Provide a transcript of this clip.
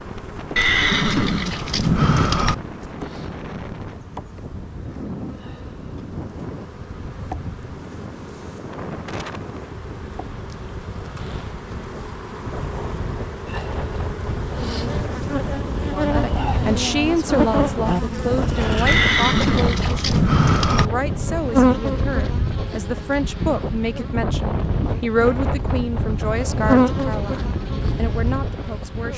And she and Sir Launcelot were clothed in white frock-clothes, and right so as ye have heard, as the French book maketh mention, he rode with the queen from Joyous Gard to Carlisle, and it were not the Pope's worship